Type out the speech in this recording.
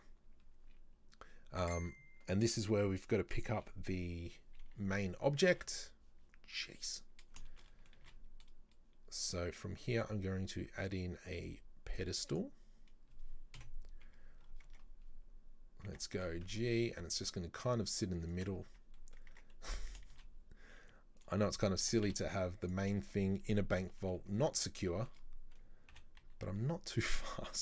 And this is where we've got to pick up the main object. Jeez. So from here, I'm going to add in a pedestal. Let's go G, and it's just going to kind of sit in the middle. I know it's kind of silly to have the main thing in a bank vault not secure, but I'm not too fast.